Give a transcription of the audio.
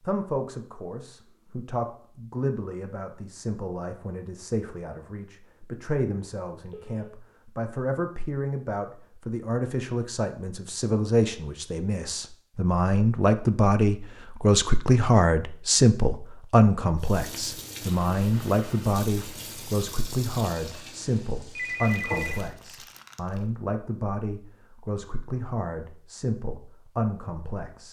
Some folks, of course, who talk glibly about the simple life when it is safely out of reach, betray themselves in camp by forever peering about for the artificial excitements of civilization which they miss. The mind, like the body, grows quickly hard, simple, uncomplex. The mind, like the body, grows quickly hard, simple, uncomplex. Mind, like the body, grows quickly hard, simple, uncomplex.